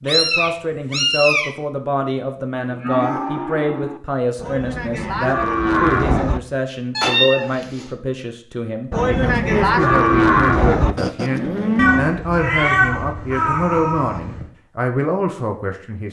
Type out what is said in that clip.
There, prostrating himself before the body of the man of God, he prayed with pious earnestness that, through his intercession, the Lord might be propitious to him. And I'll have him up here tomorrow morning. I will also question his